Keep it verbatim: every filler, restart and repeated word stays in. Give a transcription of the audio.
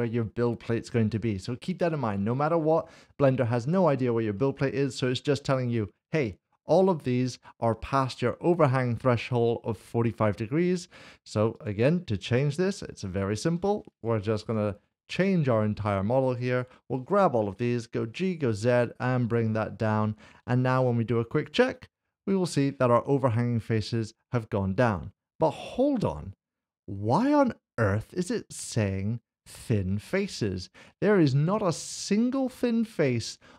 where your build plate's going to be. So keep that in mind. No matter what, Blender has no idea where your build plate is, so it's just telling you, hey, all of these are past your overhang threshold of forty-five degrees. So again, to change this, it's very simple. We're just going to change our entire model here. We'll grab all of these, go G, go Z, and bring that down. And now when we do a quick check, we will see that our overhanging faces have gone down. But hold on, why on earth is it saying thin faces? There is not a single thin face